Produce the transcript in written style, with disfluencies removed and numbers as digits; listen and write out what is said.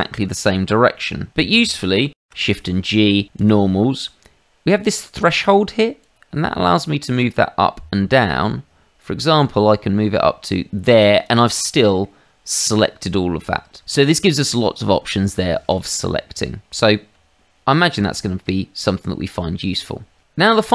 exactly the same direction. But usefully, Shift and G, normals, we have this threshold here, and that allows me to move that up and down. For example, I can move it up to there, and I've still selected all of that. So this gives us lots of options there of selecting. So I imagine that's going to be something that we find useful. Now the